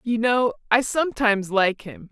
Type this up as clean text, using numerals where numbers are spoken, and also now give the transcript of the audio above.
I sometimes like him,